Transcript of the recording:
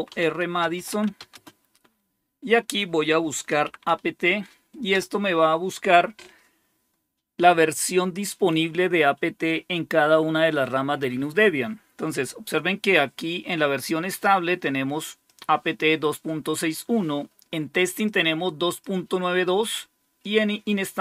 RMadison. Y aquí voy a buscar apt y esto me va a buscar la versión disponible de apt en cada una de las ramas de Linux Debian. Entonces observen que aquí en la versión estable tenemos apt 2.61, en testing tenemos 2.92 y en inestable